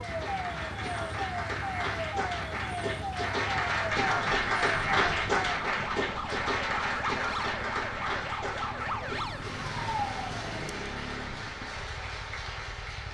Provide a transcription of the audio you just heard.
(no speech)